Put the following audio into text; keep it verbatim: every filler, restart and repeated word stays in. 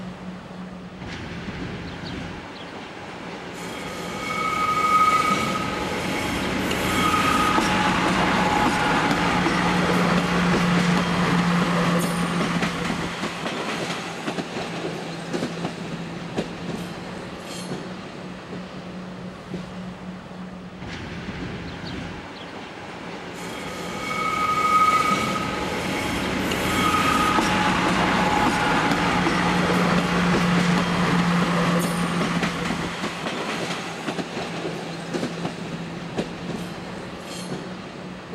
(no speech)